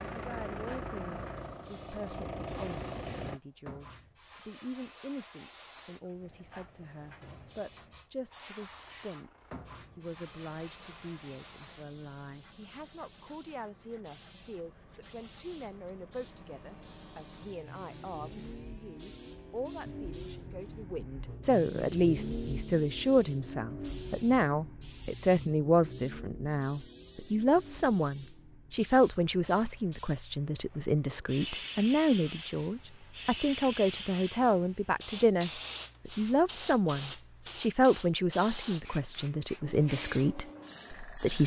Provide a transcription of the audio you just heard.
desired of all things was perfect and honest, Lady George, to be even innocent from all that he said to her, but just for this once he was obliged to deviate into a lie. He has not cordiality enough to feel that when two men are in a boat together, as he and I are visiting you, all that feeling should go to the wind. So, at least, he still assured himself. But now, it certainly was different now. But you love someone. She felt when she was asking the question that it was indiscreet. And now, Lady George, I think I'll go to the hotel and be back to dinner. But you love someone. She felt when she was asking the question that it was indiscreet. That he